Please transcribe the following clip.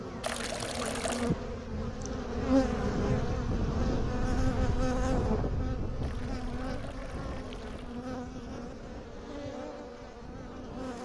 (no speech)